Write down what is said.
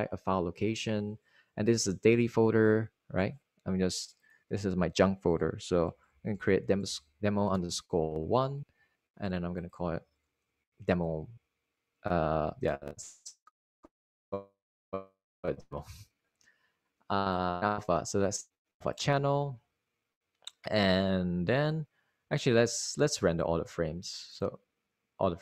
a file location, and this is a daily folder, right? This is my junk folder. So I'm going to create demo_1, and then I'm going to call it demo. Demo. Alpha. So that's for channel, and then actually let's render all the frames. So all the